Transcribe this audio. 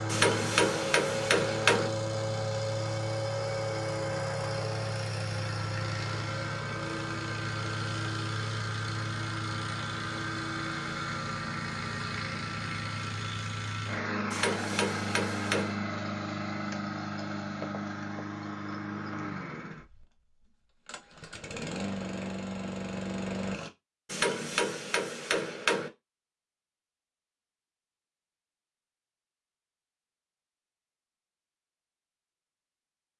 (no speech)